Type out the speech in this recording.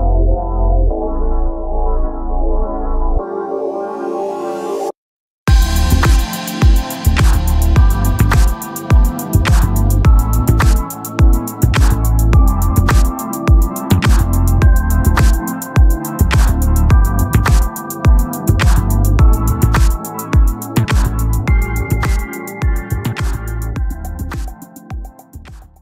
(no speech)